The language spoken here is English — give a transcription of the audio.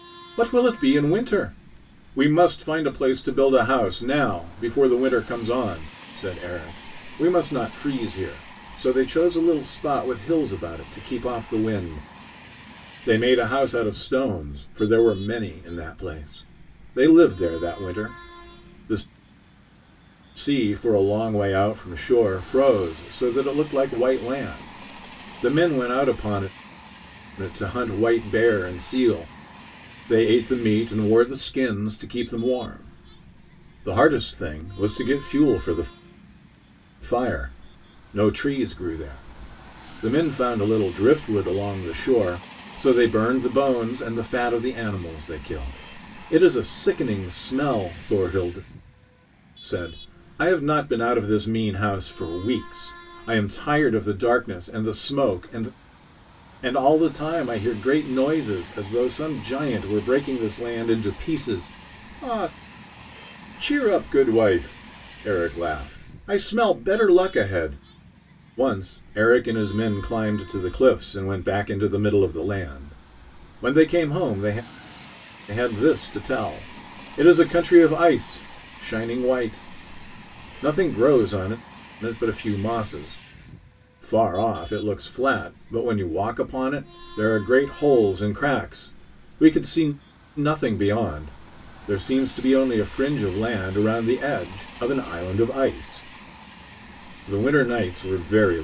What will it be in winter? We must find a place to build a house now, before the winter comes on, said Eric. We must not freeze here. So they chose a little spot with hills about it to keep off the wind. They made a house out of stones, for there were many in that place. They lived there that winter. The sea, for a long way out from shore, froze so that it looked like white land. The men went out upon it to hunt white bear and seal. They ate the meat and wore the skins to keep them warm. The hardest thing was to get fuel for the fire. No trees grew there. The men found a little driftwood along the shore, so they burned the bones and the fat of the animals they killed. It is a sickening smell, Thorhild said. I have not been out of this mean house for weeks. I am tired of the darkness and the smoke, and all the time I hear great noises as though some giant were breaking this land into pieces. Ah, cheer up, good wife, Eric laughed. I smell better luck ahead. Once, Eric and his men climbed to the cliffs and went back into the middle of the land. When they came home, they had this to tell. It is a country of ice, shining white. Nothing grows on it but a few mosses. Far off, it looks flat, but when you walk upon it, there are great holes and cracks. We could see nothing beyond. There seems to be only a fringe of land around the edge of an island of ice. The winter nights were very